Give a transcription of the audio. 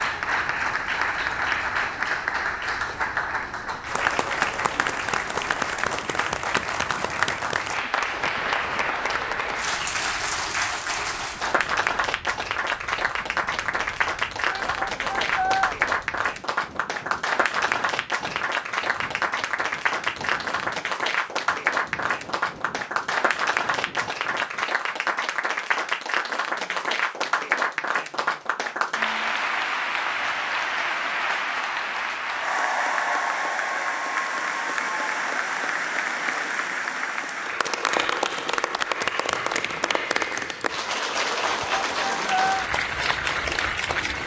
(no speech)